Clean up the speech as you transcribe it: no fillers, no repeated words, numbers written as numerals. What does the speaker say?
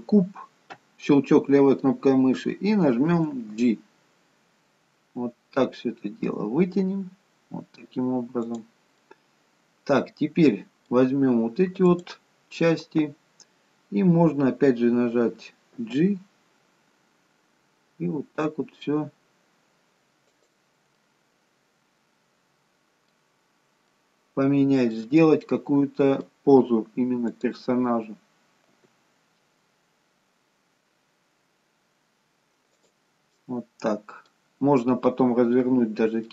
куб, щелчок левой кнопкой мыши, и нажмем G. Вот так все это дело вытянем. Вот таким образом. Так, теперь возьмем вот эти вот части. И можно опять же нажать G. И вот так вот все поменять, сделать какую-то позу именно персонажа. Вот так. Можно потом развернуть даже